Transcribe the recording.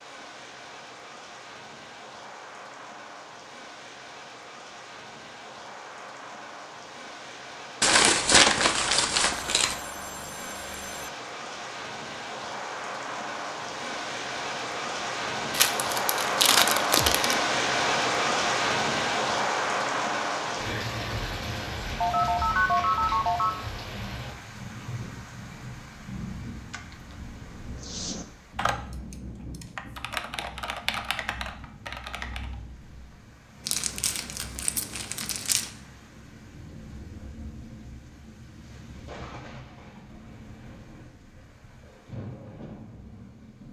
(no speech)